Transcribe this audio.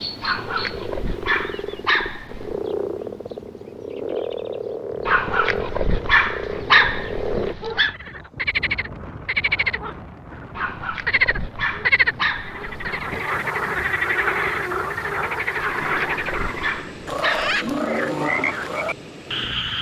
(no speech)